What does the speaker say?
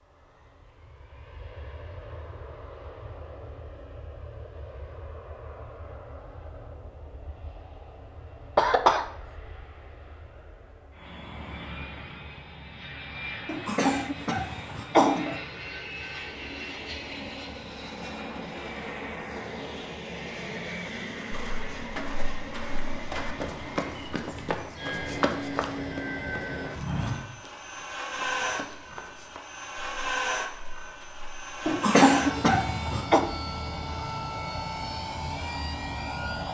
(no speech)